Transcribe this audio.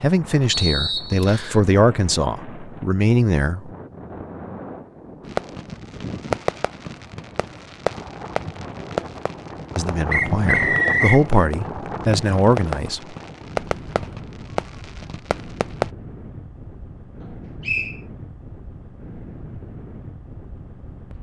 Having finished here, they left for the Arkansas, remaining there as the men required. The whole party has now organized.